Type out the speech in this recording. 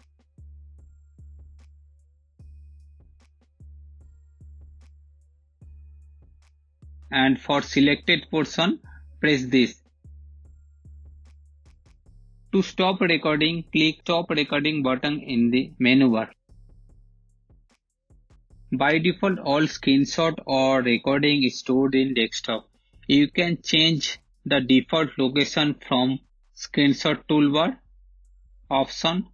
And for selected portion, press this. To stop recording, click Stop Recording button in the menu bar. By default, all screenshot or recording is stored in desktop. You can change the default location from Screenshot Toolbar option